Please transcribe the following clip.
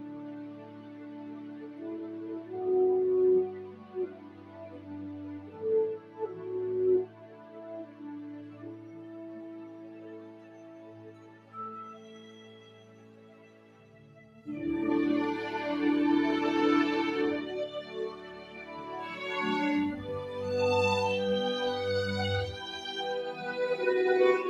(no speech)